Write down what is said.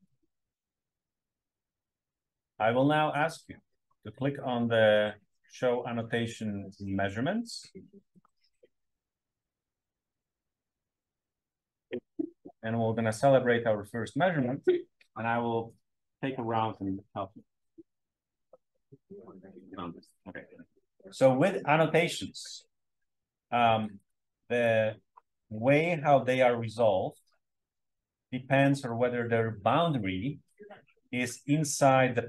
I will now ask you to click on the Show Annotation Measurements. And we're going to celebrate our first measurement, and I will take a round and help you. Okay. So with annotations, the way how they are resolved depends on whether their boundary is inside the